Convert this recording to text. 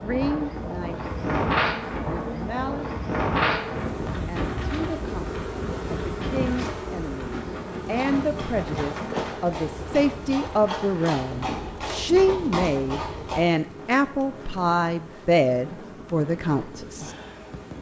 395 with the mallet and to the cause of the king's enemies and the prejudice of the safety of the realm, she made an apple pie bed for the countess.